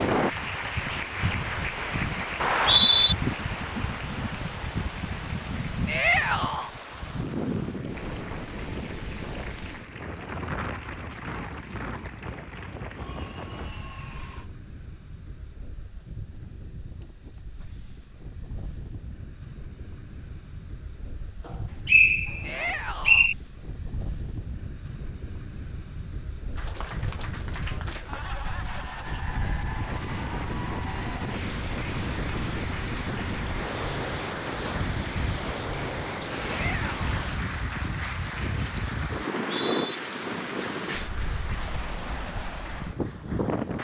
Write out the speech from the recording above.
(no speech)